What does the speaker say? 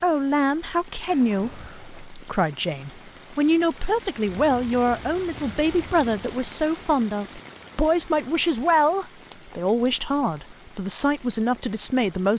"Oh, Lamb, how can you?" cried Jane, "when you know perfectly well you're our own little baby brother that we're so fond of." Boys might wish as well. They all wished hard, for the sight was enough to dismay the most